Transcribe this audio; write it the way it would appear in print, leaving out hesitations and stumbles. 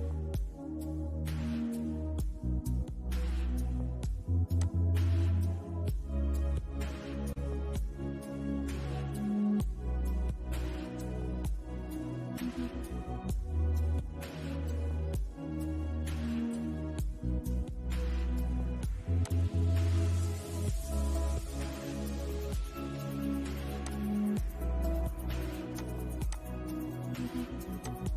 (no speech)